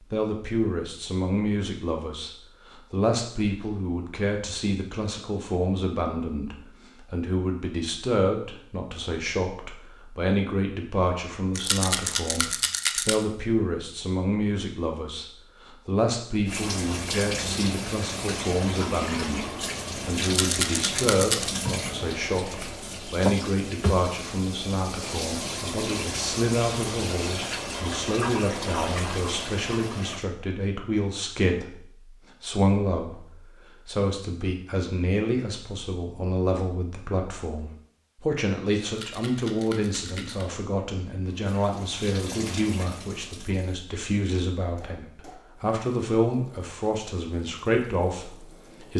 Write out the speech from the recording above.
They are the purists among music lovers, the last people who would care to see the classical forms abandoned, and who would be disturbed, not to say shocked, by any great departure from the sonata form. They are the purists among music lovers, the last people who would care to see the classical forms abandoned, and who would be disturbed, not to say shocked, by any great departure from the sonata form. A body that slid out of the hall and slowly let down into a specially constructed 8-wheel skid, swung low, so as to be as nearly as possible on a level with the platform. Fortunately, such untoward incidents are forgotten in the general atmosphere of good humour which the pianist diffuses about him. After the film, a frost has been scraped off,